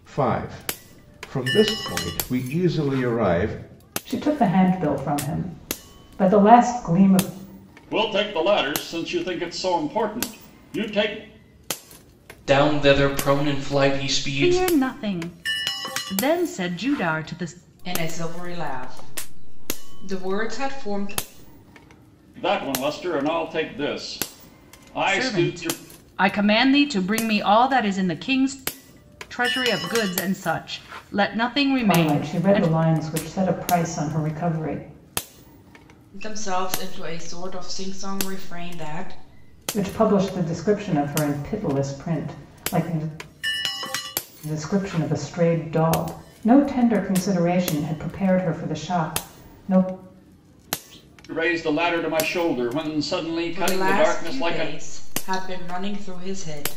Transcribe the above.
5. From this point, we easily arrive. She took the handbill from him. By the last gleam of... We'll take the ladders, since you think it's so important. You take... Down thither, prone in flight, he speeds. Fear nothing. Then said Judar to the... In a silvery laugh. The words had formed... That one, Lester, and I'll take this. I command thee to bring me all that is in the king's treasury of goods and such. Let nothing remain. She read the lines which set a price on her recovery. Themselves into a sort of sing-song refrain that... Which published the description of her in pitiless print, like the description of a strayed dog. No tender consideration had prepared her for the shock. No... Raised the ladder to my shoulder when suddenly cutting the darkness like a... had been running through his head.